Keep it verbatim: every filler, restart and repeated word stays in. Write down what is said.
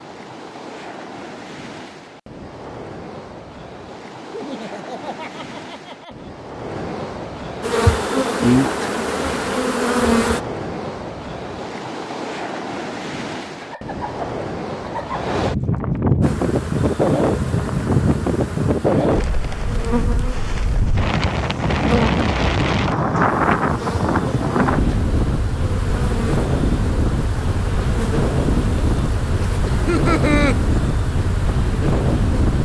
(no speech)